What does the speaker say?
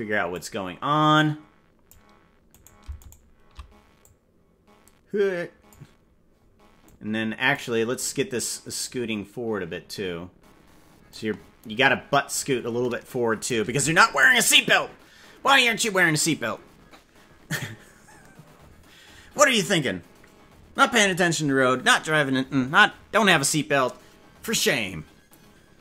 Figure out what's going on. And then actually, let's get this scooting forward a bit too. So you gotta butt scoot a little bit forward too, because you're not wearing a seatbelt. Why aren't you wearing a seatbelt? What are you thinking? Not paying attention to the road, not driving it, don't have a seatbelt. For shame.